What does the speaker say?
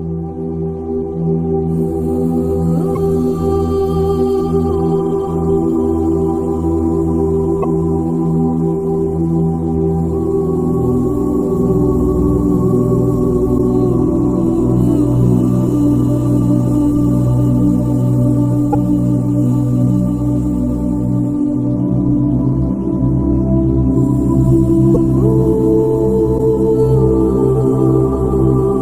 (no speech)